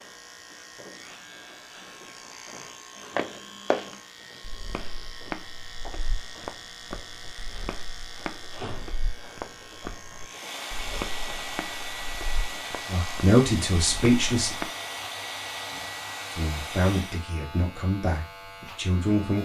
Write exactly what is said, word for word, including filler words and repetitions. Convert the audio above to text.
Melted to a speechless. When he found that Dickie had not come back, the children from